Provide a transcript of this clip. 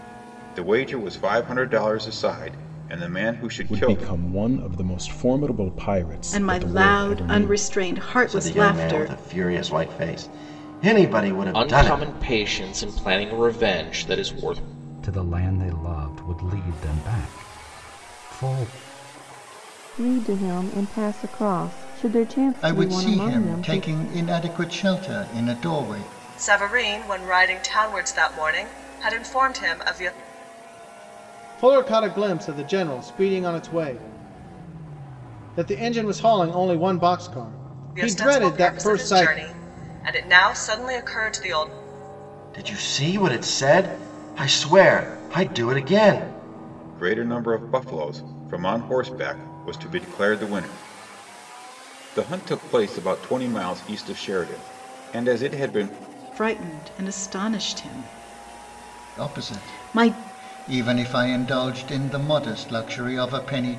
The wager was $500 a side, and the man who should kill become one of the most formidable pirates. And my loud, unrestrained, heartless laughter. With a furious white face. Anybody would have done it. Uncommon patience in planning a revenge that is worth to the land they loved would lead them back. Full. Read to him and pass across. Should there chance to be one among them, I would see him taking inadequate shelter in a doorway. Savareen, when riding townwards that morning, had informed him of the... Fuller caught a glimpse of the General speeding on its way. That the engine was hauling only one boxcar. He dreaded that first sight. Journey, and it now suddenly occurred to the old... Did you see what it said? I swear, I'd do it again. Greater number of buffaloes from on horseback was to be declared the winner. The hunt took place about 20 miles east of Sheridan, and as it had been... frightened and astonished him. Opposite. Even if I indulged in the modest luxury of a penny